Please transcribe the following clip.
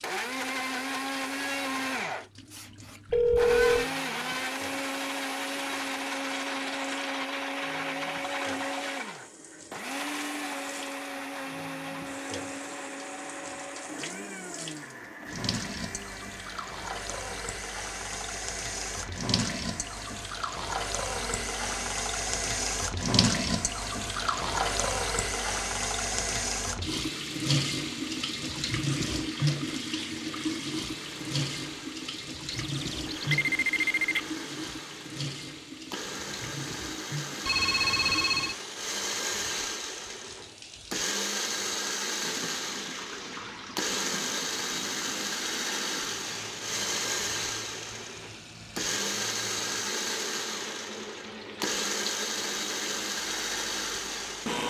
(no speech)